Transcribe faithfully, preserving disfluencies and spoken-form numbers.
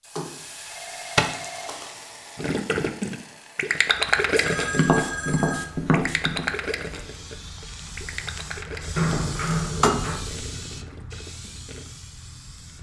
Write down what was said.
(no speech)